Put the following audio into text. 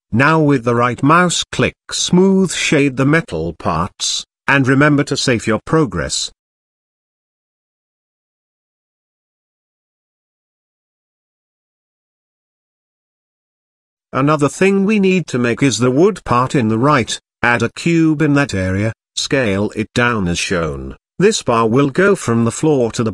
Now with the right mouse click smooth shade the metal parts, and remember to save your progress. Another thing we need to make is the wood part in the right. Add a cube in that area, scale it down as shown. This bar will go from the floor to the